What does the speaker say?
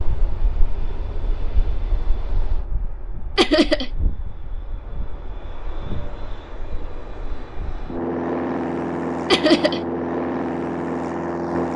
(no speech)